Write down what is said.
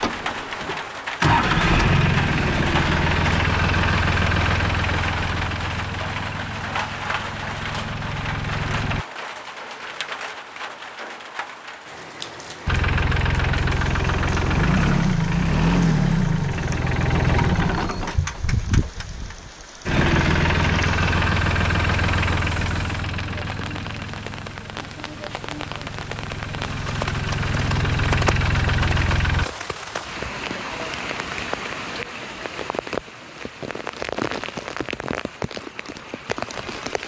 (no speech)